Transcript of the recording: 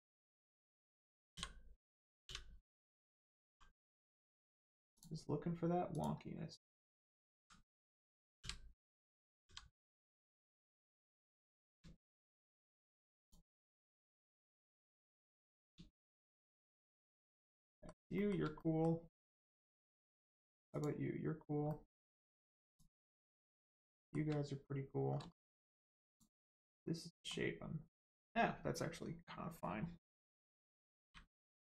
Just looking for that wonkiness. You're cool. How about you? You're cool. You guys are pretty cool. This is the shape. Yeah, that's actually kind of fine.